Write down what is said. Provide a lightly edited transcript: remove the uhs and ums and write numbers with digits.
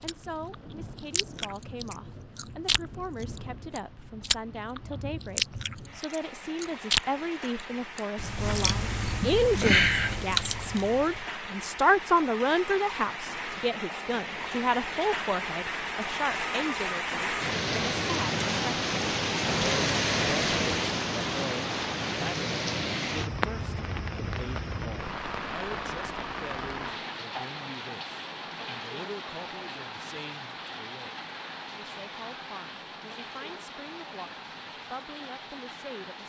And so Miss Kitty's ball came off, and the performers kept it up from sundown till daybreak, so that it seemed as if every leaf in the forest were alive. "Injuns!" gasps Mord, and starts on the run for the house to get his gun. He had a full forehead, a sharp, angular face, and a sad expression. That night, for the first time, they paid the call. "Now, Chester fellers, we're going to do this. In the little couples of the same below." The sleigh called on. It was a fine spring of water, bubbling up from the shade of a